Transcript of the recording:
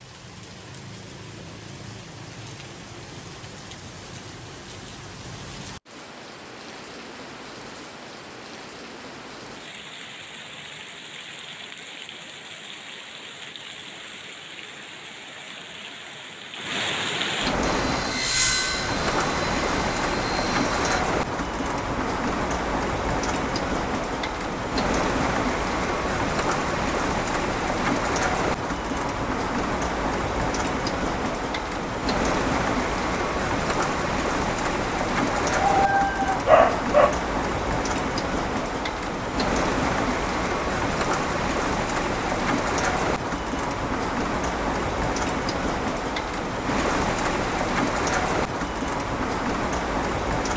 (no speech)